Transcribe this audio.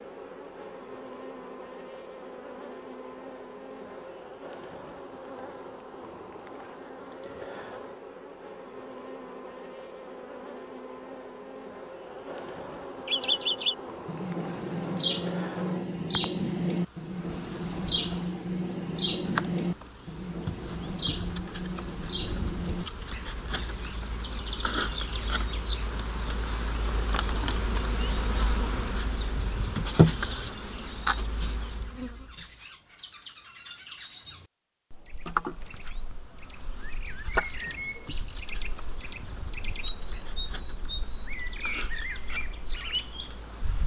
(no speech)